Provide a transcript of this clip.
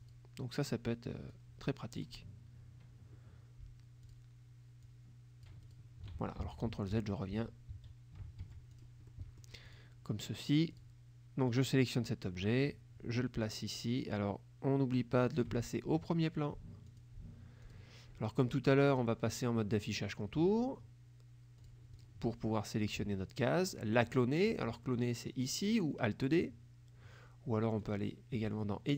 Donc ça peut être très pratique. Voilà, alors CTRL Z, je reviens comme ceci. Donc je sélectionne cet objet, je le place ici. Alors on n'oublie pas de le placer au premier plan. Alors comme tout à l'heure, on va passer en mode d'affichage contour pour pouvoir sélectionner notre case, la cloner. Alors cloner, c'est ici ou Alt D, ou alors on peut aller également dans